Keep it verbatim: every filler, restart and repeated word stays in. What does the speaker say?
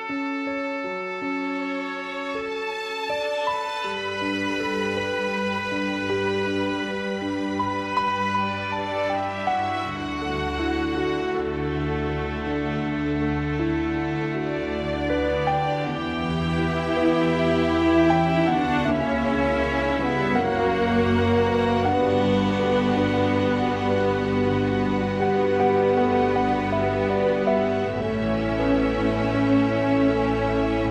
(no speech)